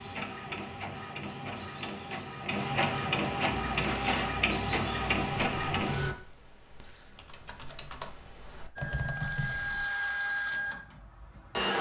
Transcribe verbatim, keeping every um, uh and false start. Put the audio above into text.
(no speech)